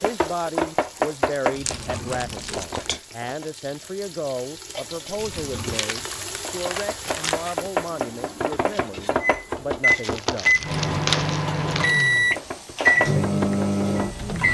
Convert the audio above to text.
His body was buried at Ratisbon, and a century ago, a proposal was made to erect a marble monument to his memory, but nothing was done.